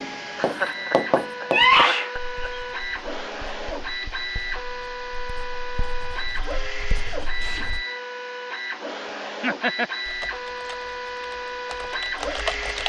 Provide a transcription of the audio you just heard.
(no speech)